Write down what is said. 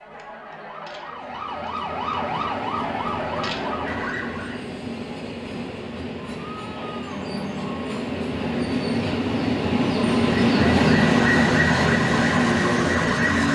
(no speech)